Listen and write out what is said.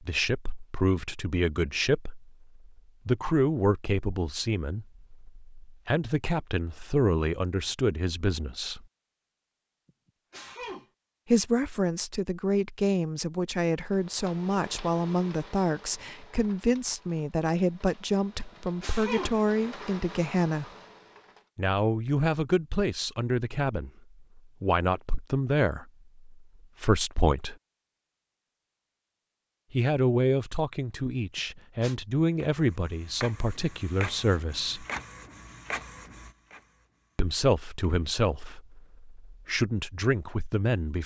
The ship proved to be a good ship, the crew were capable seamen, and the captain thoroughly understood his business. His reference to the great games of which I had heard so much while among the Tharks convinced me that I had but jumped from purgatory into Gehenna. "Now you have a good place under the cabin. Why not put them there? First point." He had a way of talking to each and doing everybody some particular service. Himself to himself. Shouldn't drink with the men before